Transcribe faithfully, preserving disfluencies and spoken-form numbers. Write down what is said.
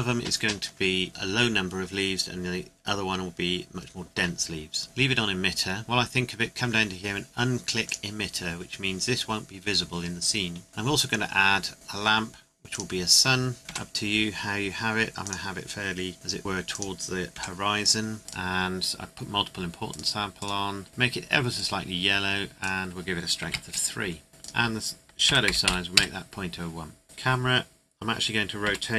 One of them is going to be a low number of leaves and the other one will be much more dense leaves. Leave it on emitter. While I think of it, come down to here and unclick emitter, which means this won't be visible in the scene. I'm also going to add a lamp, which will be a sun. Up to you how you have it. I'm going to have it fairly, as it were, towards the horizon, and I put multiple importance sample on, make it ever so slightly yellow, and we'll give it a strength of three. And the shadow size will make that zero point zero one. Camera, I'm actually going to rotate